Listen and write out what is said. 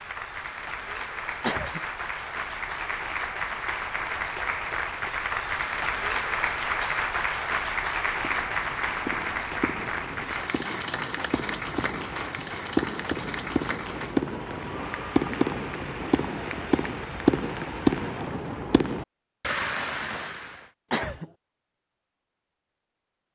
(no speech)